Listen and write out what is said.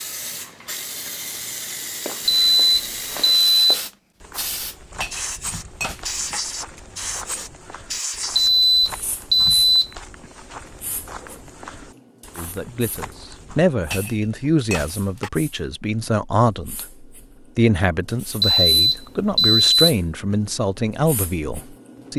That glitters. Never had the enthusiasm of the preachers been so ardent. The inhabitants of The Hague could not be restrained from insulting Albeville.